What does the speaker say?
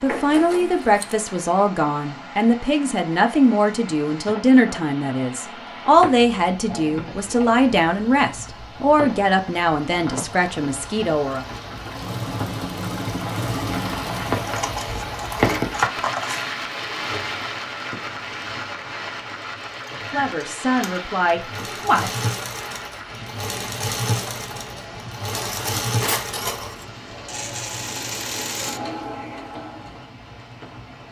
But finally the breakfast was all gone, and the pigs had nothing more to do until dinner time, that is. All they had to do was to lie down and rest, or get up now and then to scratch a mosquito or a... Clever Son replied, "What?